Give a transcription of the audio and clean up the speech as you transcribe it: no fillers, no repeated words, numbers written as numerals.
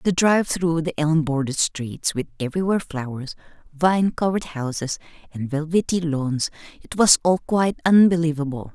The drive through the elm-bordered streets with everywhere flowers, vine-covered houses, and velvety lawns, it was all quite unbelievable.